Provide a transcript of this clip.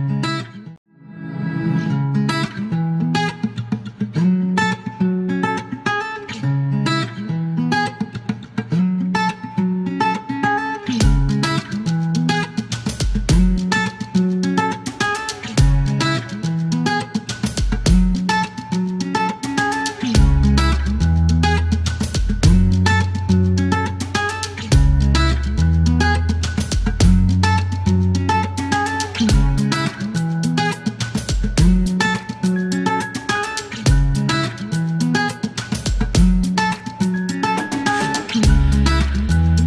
(no speech)